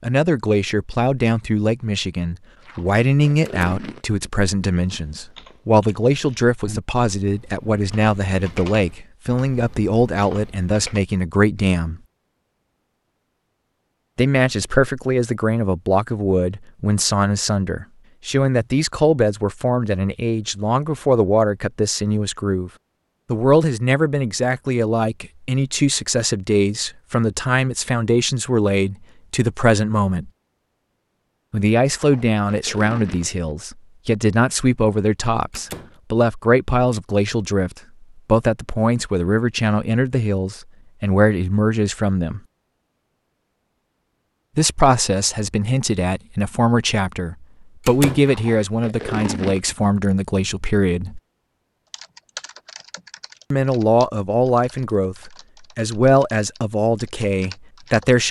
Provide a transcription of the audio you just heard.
Another glacier plowed down through Lake Michigan, widening it out to its present dimensions, while the glacial drift was deposited at what is now the head of the lake, filling up the old outlet and thus making a great dam. They match as perfectly as the grain of a block of wood when sawn asunder, showing that these coal beds were formed at an age long before the water cut this sinuous groove. The world has never been exactly alike any two successive days from the time its foundations were laid to the present moment. When the ice flowed down, it surrounded these hills, yet did not sweep over their tops, but left great piles of glacial drift, both at the points where the river channel entered the hills and where it emerges from them. This process has been hinted at in a former chapter, but we give it here as one of the kinds of lakes formed during the glacial period. The fundamental law of all life and growth, as well as of all decay, that there